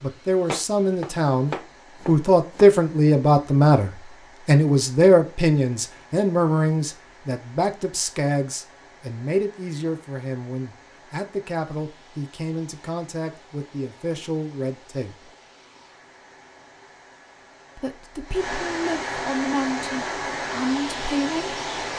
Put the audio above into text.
But there were some in the town who thought differently about the matter, and it was their opinions and murmurings that backed up Skaggs and made it easier for him when, at the capital, he came into contact with the official red tape. But the people who live on the mountain and pay rent?